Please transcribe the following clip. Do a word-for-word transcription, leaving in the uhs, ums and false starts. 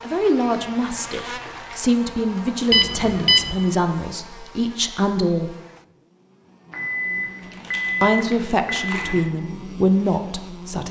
A very large mastiff seemed to be in vigilant attendance upon these animals, each and all. Lines of affection between them were not satisfactory.